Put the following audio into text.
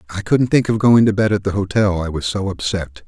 I couldn't think of going to bed at the hotel. I was so upset.